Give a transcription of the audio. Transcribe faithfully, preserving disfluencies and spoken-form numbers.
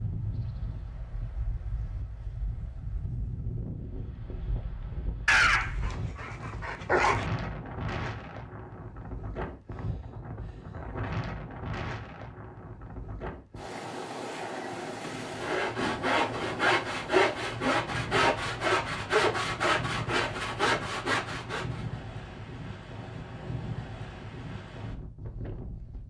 (no speech)